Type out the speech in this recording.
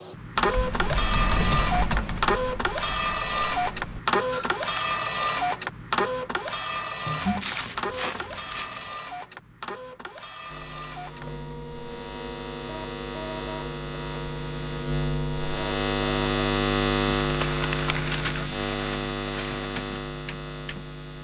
(no speech)